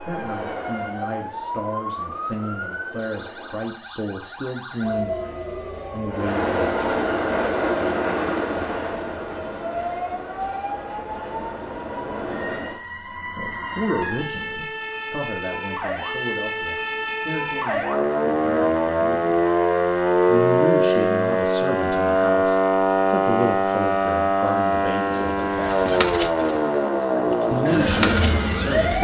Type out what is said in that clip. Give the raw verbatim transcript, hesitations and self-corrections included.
That night seemed a night of stars and singing, and Clara's bright soul still dreamed on the ways they had changed. Well, poor originally, talking of that winter in Philadelphia, entertaining guests with wine and music. And in the winter shade not a servant in the house, except the little colored girl guarding the babies over the counter. In the winter shade not a servant